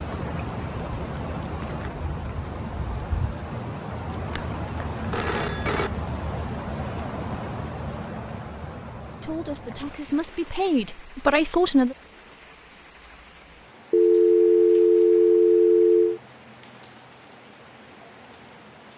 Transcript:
Told us the taxes must be paid, but I thought another...